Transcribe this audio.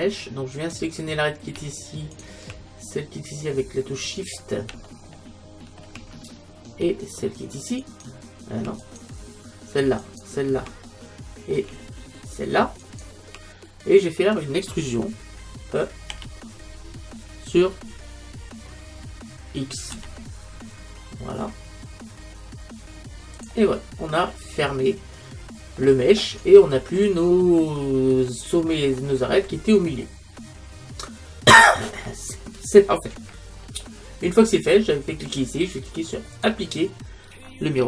Donc je viens sélectionner la raid qui est ici, celle qui est ici avec la touche Shift et celle qui est ici. Non, celle-là et celle-là. Et je vais faire une extrusion sur X. Voilà. Et voilà, on a fermé le mesh et on n'a plus nos sommets et nos arêtes qui étaient au milieu. C'est parfait. Une fois que c'est fait, je vais cliquer ici, je vais cliquer sur appliquer le miroir.